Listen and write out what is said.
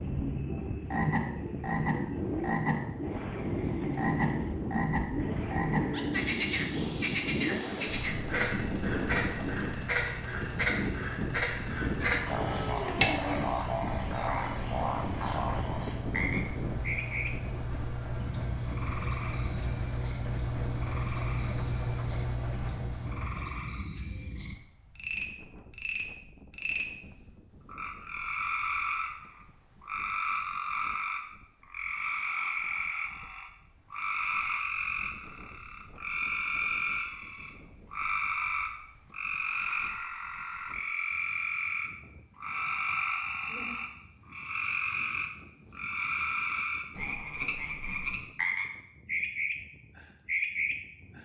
(no speech)